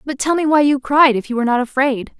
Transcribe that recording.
But tell me why you cried if you were not afraid.